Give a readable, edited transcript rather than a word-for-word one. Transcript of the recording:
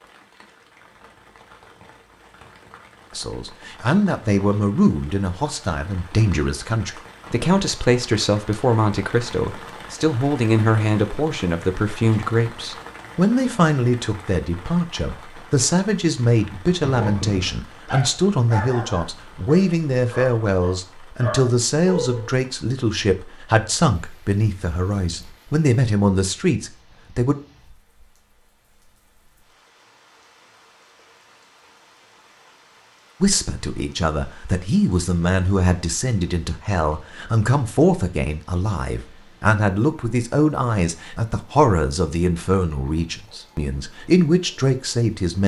and that they were marooned in a hostile and dangerous country. The Countess placed herself before Monte Cristo, still holding in her hand a portion of the perfumed grapes. When they finally took their departure, the savages made bitter lamentation and stood on the hilltops, waving their farewells until the sails of Drake's little ship had sunk beneath the horizon. When they met him on the streets, they would whisper to each other that he was the man who had descended into hell and come forth again alive, and had looked with his own eyes at the horrors of the infernal regions, in which Drake saved his men